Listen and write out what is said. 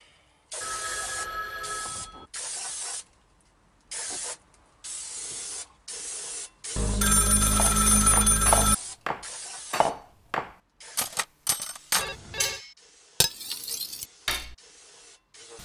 (no speech)